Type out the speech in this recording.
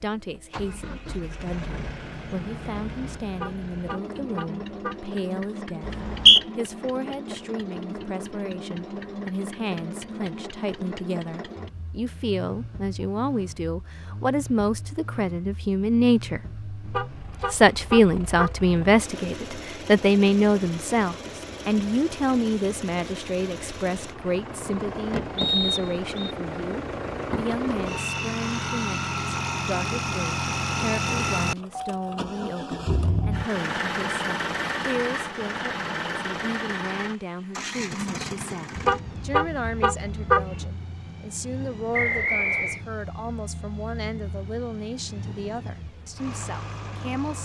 Dantes hastened to his dungeon, where he found him standing in the middle of the room, pale as death, his forehead streaming with perspiration, and his hands clenched tightly together. You feel, as you always do, what is most to the credit of human nature. Such feelings ought to be investigated, that they may know themselves. And you tell me this magistrate expressed great sympathy and commiseration for you? The young man sprang to an entrance, darted through, carefully drawing the stone over the opening, and hurried into his cell. Tears filled her eyes and even ran down her cheeks as she sat. German armies entered Belgium, and soon the roar of the guns was heard almost from one end of the little nation to the other. Himself, camel